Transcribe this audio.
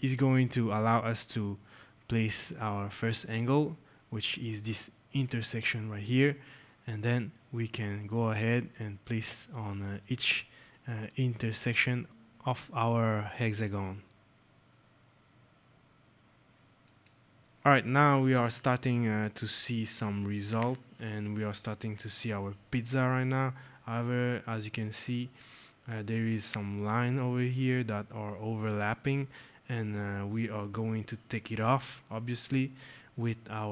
is going to allow us to place our first angle, which is this intersection right here, and then we can go ahead and place on each intersection of our hexagon. Alright, now we are starting to see some result, and we are starting to see our pizza right now. However, as you can see, there is some line over here that are overlapping, and we are going to take it off, obviously, with our